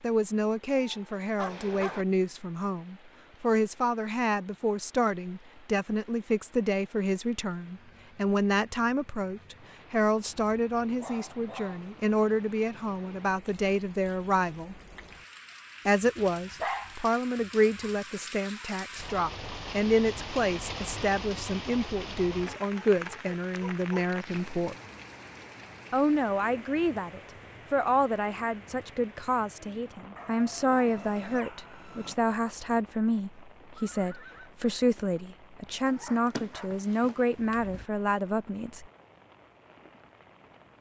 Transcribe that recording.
There was no occasion for Harold to wait for news from home, for his father had, before starting, definitely fixed the day for his return, and when that time approached Harold started on his eastward journey in order to be at home at about the date of their arrival. As it was, Parliament agreed to let the stamp tax drop, and in its place established some import duties on goods entering the American port. Oh no, I grieve at it, for all that I had such good cause to hate him. I am sorry of thy hurt, which thou hast had for me, he said. Forsooth, lady, a chance knock or two is no great matter for a lad of Upmeads.